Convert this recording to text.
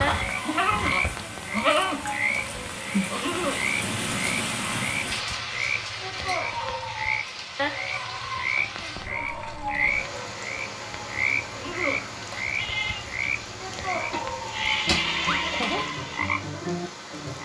(no speech)